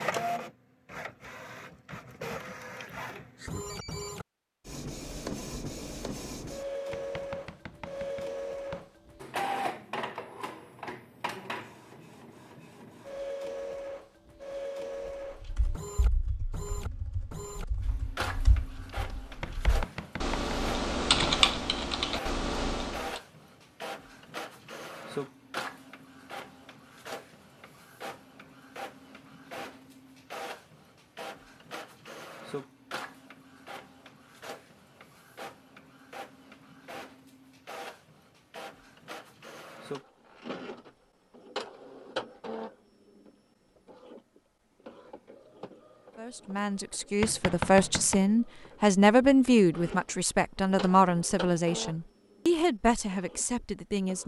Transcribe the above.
First man's excuse for the first sin has never been viewed with much respect under the modern civilization. He had better have accepted the thing as